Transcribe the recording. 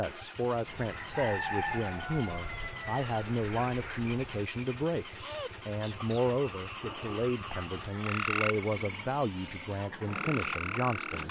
For as Trent says with grim humor, I had no line of communication to break, and, moreover, it delayed Pemberton when delay was of value to Grant when finishing Johnston.